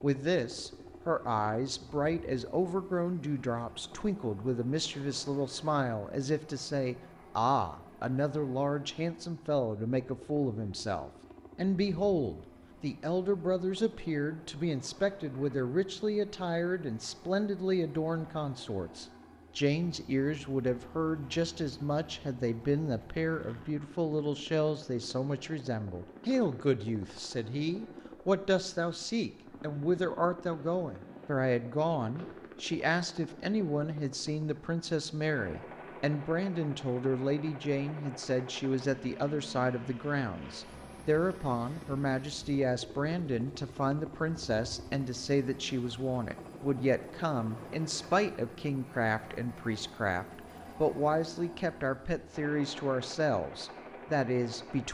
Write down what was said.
With this, her eyes, bright as overgrown dewdrops, twinkled with a mischievous little smile, as if to say, "Ah, another large, handsome fellow to make a fool of himself." And behold, the elder brothers appeared to be inspected with their richly attired and splendidly adorned consorts. Jane's ears would have heard just as much had they been the pair of beautiful little shells they so much resembled. "Hail, good youth," said he, "what dost thou seek, and whither art thou going?" For I had gone, she asked if anyone had seen the Princess Mary, and Brandon told her Lady Jane had said she was at the other side of the grounds. Thereupon, Her Majesty asked Brandon to find the princess and to say that she was wanted, would yet come, in spite of kingcraft and priestcraft, but wisely kept our pet theories to ourselves, that is, between